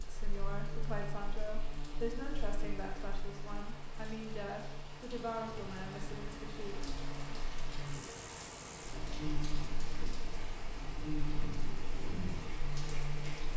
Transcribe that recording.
Senor, replied Sancho, there's no trusting that fleshless one, I mean Death, who devours the lamb as soon as the sheep.